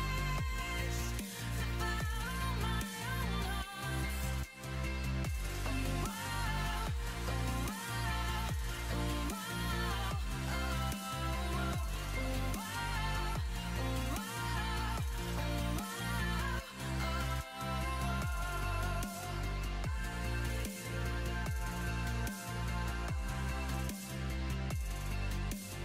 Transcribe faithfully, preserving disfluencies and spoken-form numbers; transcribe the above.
(no speech)